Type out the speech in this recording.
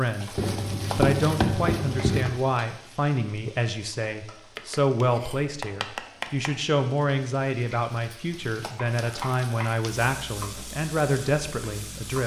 friend, but I don't quite understand why, finding me, as you say, so well placed here, you should show more anxiety about my future than at a time when I was actually, and rather desperately, adrift.